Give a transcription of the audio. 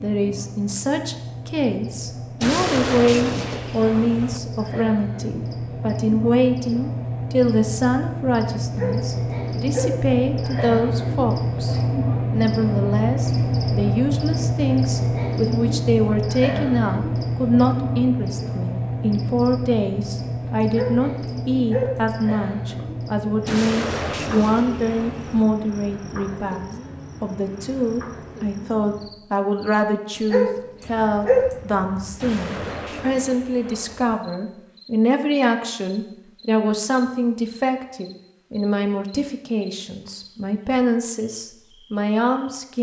There is in such case no other way or means of remedy, but in waiting till the Sun of Righteousness dissipate those fogs. Nevertheless, the useless things with which they were taken up could not interest me. In 4 days I did not eat as much as would make one very moderate repast. Of the two, I thought I would rather choose health than sin. Presently discovered in every action there was something defective in my mortifications, my penances, my alms